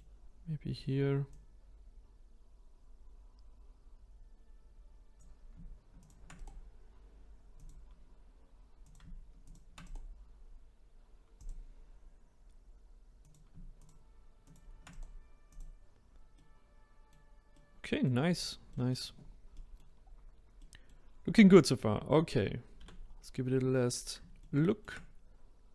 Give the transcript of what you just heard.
maybe here. Okay, nice, nice. Looking good so far. Okay, let's give it a last look.